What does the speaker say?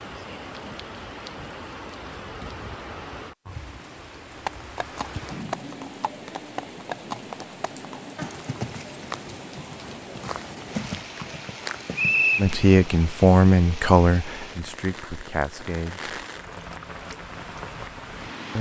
Mosaic in form and color and streaked with cascades.